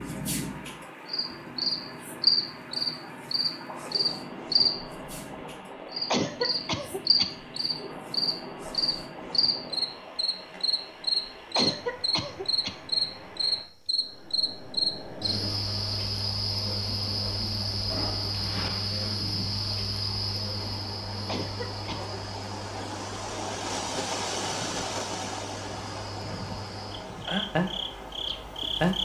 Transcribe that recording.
(no speech)